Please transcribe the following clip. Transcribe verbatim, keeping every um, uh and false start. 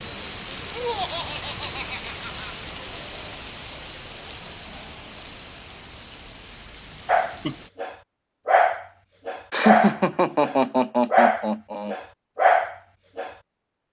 (no speech)